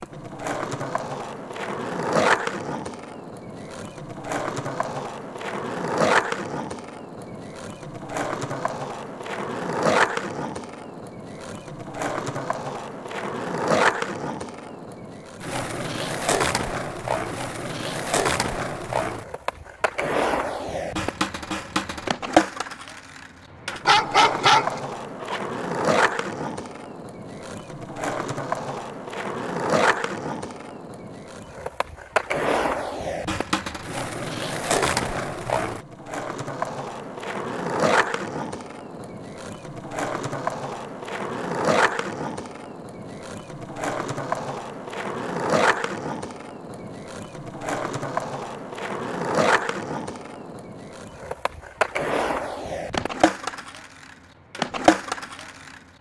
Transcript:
(no speech)